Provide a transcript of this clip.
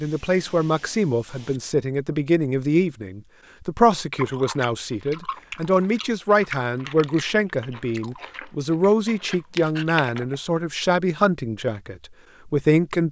In the place where Maximov had been sitting at the beginning of the evening, the prosecutor was now seated, and on Mitya's right hand, where Grushenka had been, was a rosy-cheeked young man in a sort of shabby hunting jacket, with ink and